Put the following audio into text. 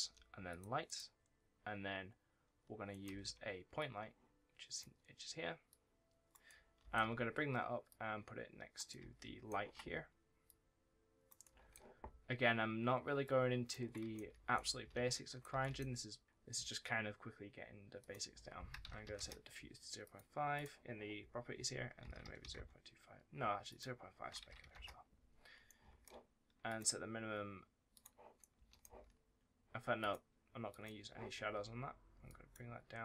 and then light, and then we're going to use a point light, which is here, and we're going to bring that up and put it next to the light here. Again, I'm not really going into the absolute basics of CryEngine. This is just kind of quickly getting the basics down. I'm going to set the diffuse to 0.5 in the properties here, and then maybe 0.25. No, actually 0.5 spec in there as well. And set the minimum. In fact, no, I'm not going to use any shadows on that. I'm going to bring that down.